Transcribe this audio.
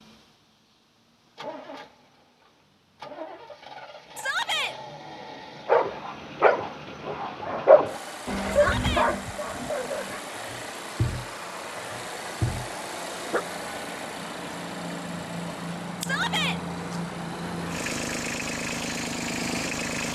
(no speech)